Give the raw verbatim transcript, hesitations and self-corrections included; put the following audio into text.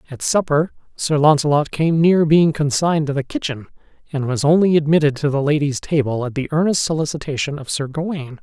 At supper, Sir Launcelot came near being consigned to the kitchen, and was only admitted to the ladies' table at the earnest solicitation of Sir Gawain.